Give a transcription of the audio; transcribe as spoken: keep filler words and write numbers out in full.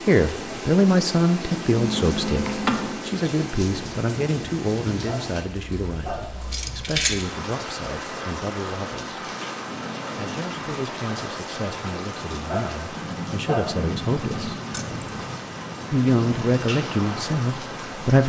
Here, Billy, my son, take the old soap stick. She's a good piece, but I'm getting too old and dim-sighted to shoot a rifle, especially with drop sights and double wobbles. I judged Billy's chance of success from the looks of his gun, and should have said it was hopeless. Too young to recollect you myself, but I've